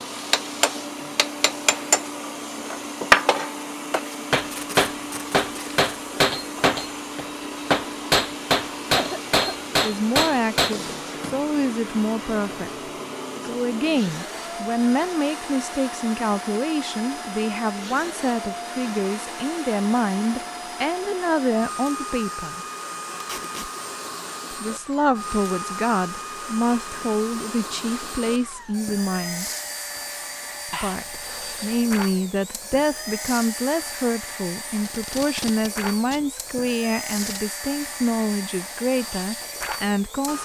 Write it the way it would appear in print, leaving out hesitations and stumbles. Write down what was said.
Is more active, so is it more perfect. So again, when men make mistakes in calculation, they have one set of figures in their mind and another on the paper. This love towards God must hold the chief place in the mind. But, namely, that death becomes less hurtful in proportion as the mind's clear and distinct knowledge is greater, and consequently